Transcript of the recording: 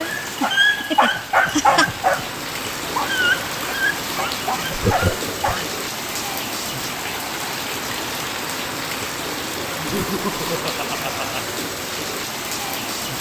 (no speech)